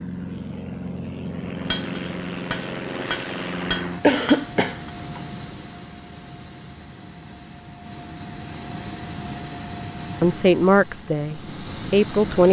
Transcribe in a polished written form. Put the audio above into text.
On St. Mark's Day, April 20.